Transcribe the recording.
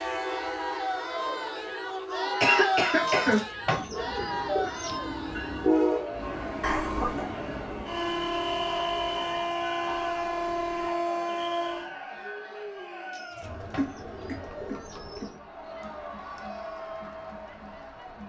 (no speech)